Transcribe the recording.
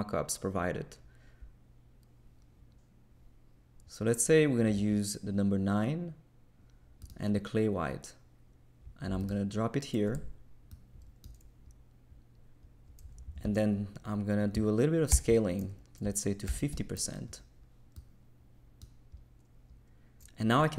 markups provided. So let's say we're going to use the number 9 and the clay white, and I'm going to drop it here, and then I'm going to do a little bit of scaling, let's say to 50%. And now I can